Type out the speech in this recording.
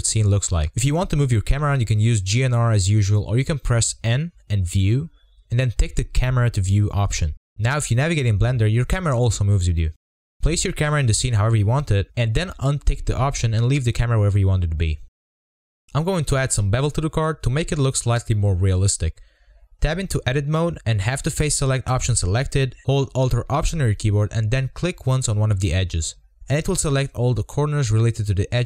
scene looks like. If you want to move your camera around, you can use GNR as usual, or you can press N and view, and then take the camera to view option. Now if you navigate in Blender, your camera also moves with you. Place your camera in the scene however you want it, and then untick the option and leave the camera wherever you want it to be. I'm going to add some bevel to the card to make it look slightly more realistic. Tab into edit mode and have the face select option selected, hold Alt or Option on your keyboard and then click once on one of the edges. And it will select all the corners related to the edge